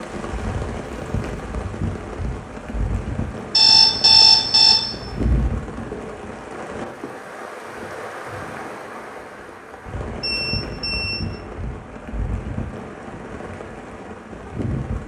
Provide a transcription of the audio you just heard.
(no speech)